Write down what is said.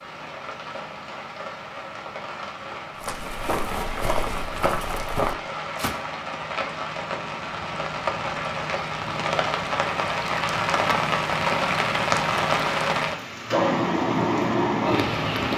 (no speech)